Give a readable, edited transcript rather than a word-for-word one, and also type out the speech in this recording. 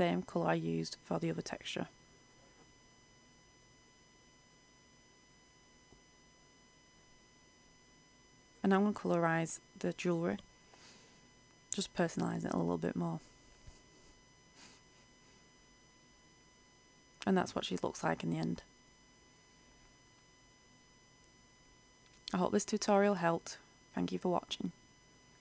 same colour I used for the other texture. And I'm going to colorise the jewellery, just personalise it a little bit more. And that's what she looks like in the end. I hope this tutorial helped. Thank you for watching.